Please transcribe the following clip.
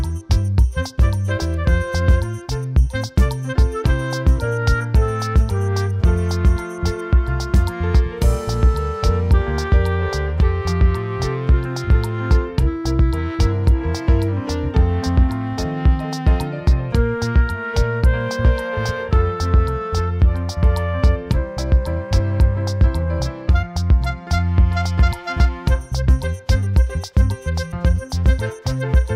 (no speech)